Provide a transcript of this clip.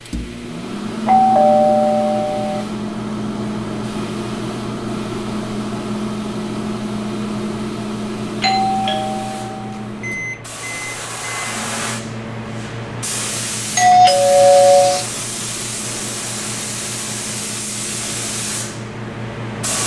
(no speech)